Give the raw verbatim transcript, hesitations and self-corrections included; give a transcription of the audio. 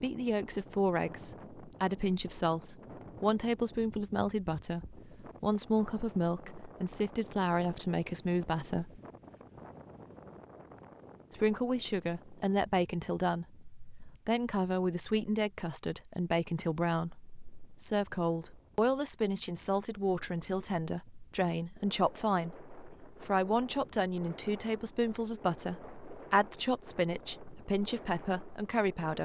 Beat the yolks of four eggs, add a pinch of salt, one tablespoonful of melted butter, one small cup of milk and sifted flour enough to make a smooth batter. Sprinkle with sugar and let bake until done. Then cover with a sweetened egg custard and bake until brown. Serve cold. Boil the spinach in salted water until tender, drain and chop fine. Fry one chopped onion in two tablespoonfuls of butter. Add the chopped spinach, a pinch of pepper and curry powder.